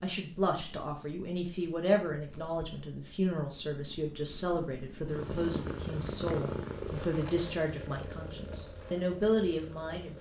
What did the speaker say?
I should blush to offer you any fee whatever in acknowledgement of the funeral service you have just celebrated for the repose of the king's soul and for the discharge of my conscience. The nobility of mind and